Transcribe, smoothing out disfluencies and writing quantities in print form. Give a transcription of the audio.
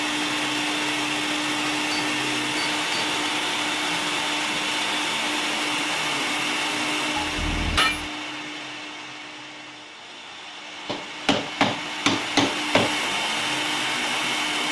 (no speech)